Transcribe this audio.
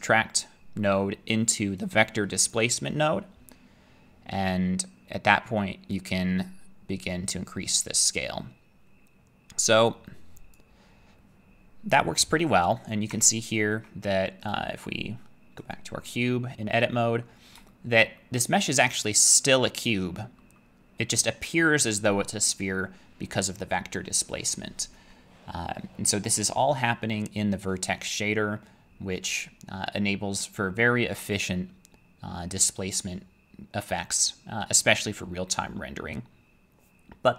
tracked node into the vector displacement node. And at that point, you can begin to increase this scale. So that works pretty well. And you can see here that if we go back to our cube in edit mode, that this mesh is actually still a cube. It just appears as though it's a sphere because of the vector displacement. And so this is all happening in the vertex shader, which enables for very efficient displacement effects, especially for real-time rendering. But